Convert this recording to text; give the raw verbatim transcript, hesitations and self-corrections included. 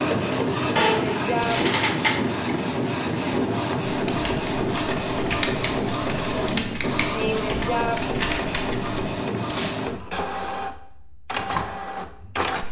Yeah. Dime, ya.